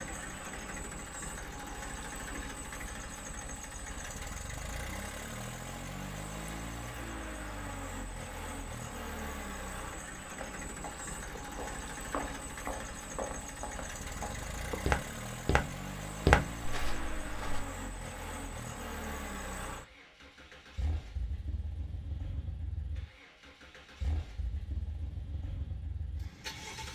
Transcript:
(no speech)